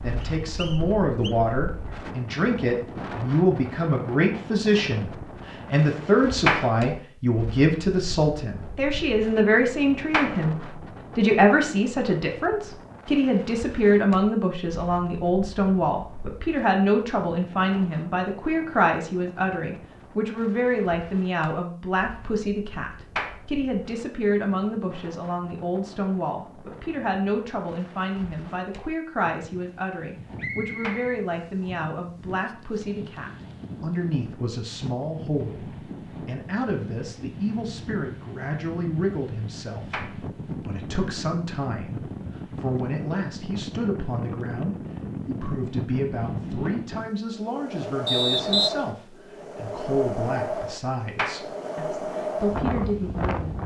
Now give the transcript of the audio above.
then take some more of the water and drink it, and you will become a great physician. And the third supply you will give to the Sultan. There she is in the very same tree with him. Did you ever see such a difference? Kitty had disappeared among the bushes along the old stone wall, but Peter had no trouble in finding him by the queer cries he was uttering, which were very like the meow of Black Pussy the cat. Kitty had disappeared among the bushes along the old stone wall, but Peter had no trouble in finding him by the queer cries he was uttering, which were very like the meow of Black Pussy the cat. Underneath was a small hole, and out of this the evil spirit gradually wriggled himself. But it took some time, for when at last he stood upon the ground, he proved to be about 3 times as large as Virgilius himself, and coal black besides. Though Peter didn't know